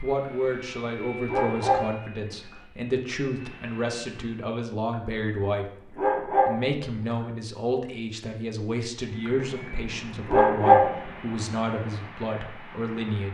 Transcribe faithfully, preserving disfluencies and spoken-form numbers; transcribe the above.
What word shall I overthrow his confidence in the truth and rectitude of his long-buried wife, and make him know in his old age that he has wasted years of patience upon one who was not of his blood or lineage?